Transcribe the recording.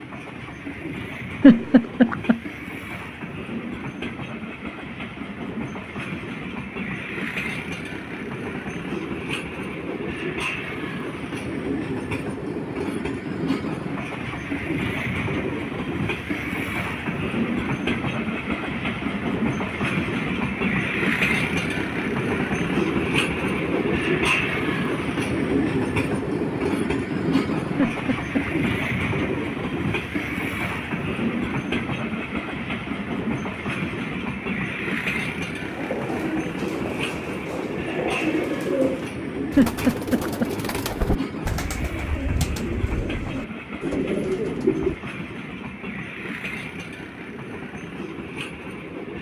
(no speech)